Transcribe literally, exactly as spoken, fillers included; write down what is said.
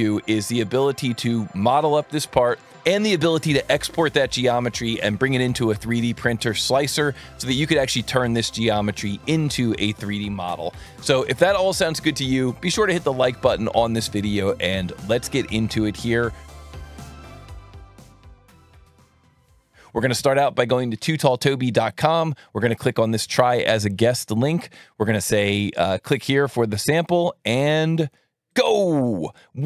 is the ability to model up this part and the ability to export that geometry and bring it into a three D printer slicer so that you could actually turn this geometry into a three D model. So if that all sounds good to you, be sure to hit the like button on this video and let's get into it here. We're going to start out by going to too tall toby dot com. We're going to click on this try as a guest link. We're going to say, uh, click here for the sample and go.